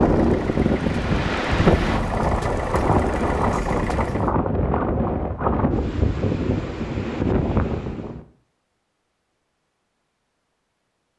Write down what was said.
(no speech)